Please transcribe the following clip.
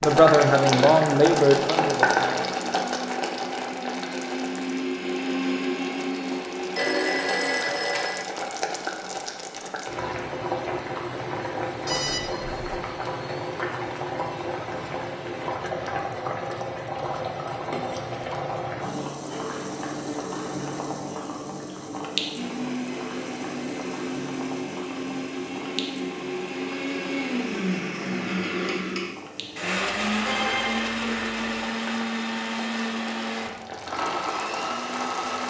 The brother, having long labored under the task,